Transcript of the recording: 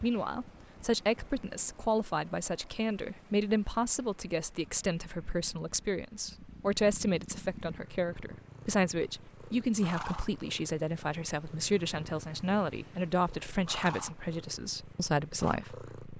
Meanwhile, such expertness, qualified by such candour, made it impossible to guess the extent of her personal experience, or to estimate its effect on her character. Besides which, you can see how completely she has identified herself with M. de Chantelle's nationality, and adopted French habits and prejudices, on the side of his life.